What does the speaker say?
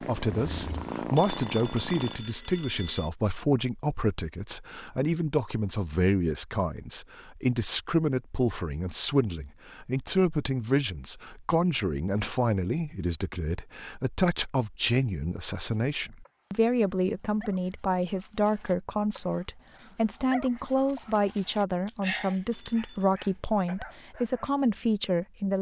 After this, Master Joe proceeded to distinguish himself by forging opera tickets and even documents of various kinds, indiscriminate pilfering and swindling, interpreting visions, conjuring, and finally, it is declared, a touch of genuine assassination. Invariably accompanied by his darker consort, and standing close by each other on some distant rocky point, is a common feature in the